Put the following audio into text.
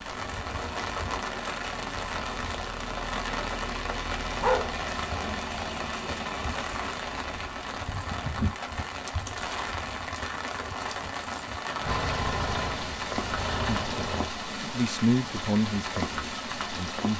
He smoothed upon his paper and